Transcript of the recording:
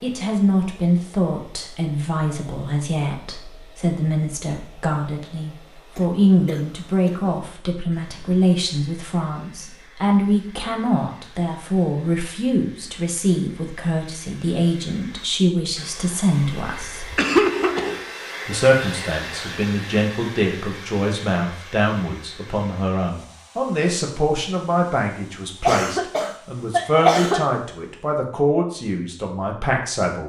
"It has not been thought advisable as yet," said the minister guardedly, "for England to break off diplomatic relations with France, and we cannot, therefore, refuse to receive with courtesy the agent she wishes to send to us." The circumstance had been the gentle dip of Troy's mouth downwards upon her own. On this a portion of my baggage was placed, and was firmly tied to it by the cords used on my pack saddle.